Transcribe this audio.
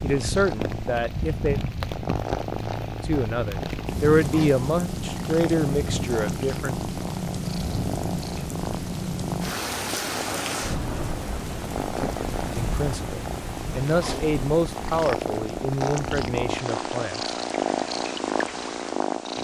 It is certain that if they to another, there would be a much greater mixture of different principle, and thus aid most powerfully in the impregnation of plants.